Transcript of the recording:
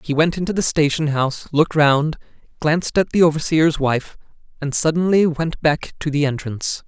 He went into the station house, looked round, glanced at the overseer's wife, and suddenly went back to the entrance.